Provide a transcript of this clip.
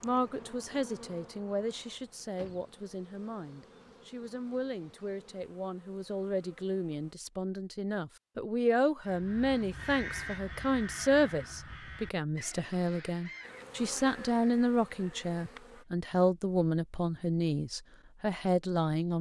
Margaret was hesitating whether she should say what was in her mind. She was unwilling to irritate one who was already gloomy and despondent enough. "But we owe her many thanks for her kind service," began Mr. Hale again. She sat down in the rocking chair and held the woman upon her knees, her head lying on